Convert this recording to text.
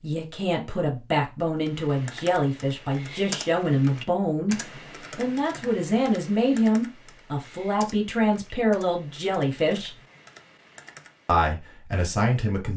You can't put a backbone into a jellyfish by just showing him the bone. And that's what his aunt has made him, a flappy transparallel jellyfish. And assigned him a